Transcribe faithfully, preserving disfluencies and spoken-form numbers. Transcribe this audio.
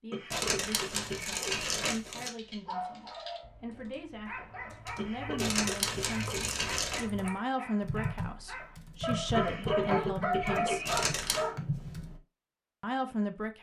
The appeal was entirely convincing, and for days afterwards, whenever Mimi went to country, even a mile from the brick house, she shuddered and held her peace. A mile from the brick